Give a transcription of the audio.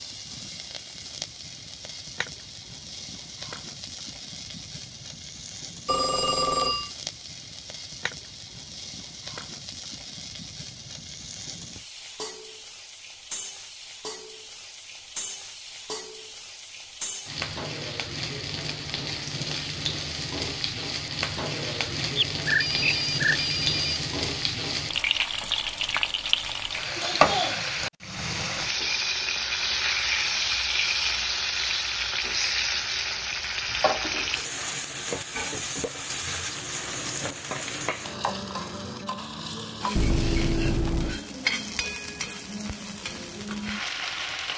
(no speech)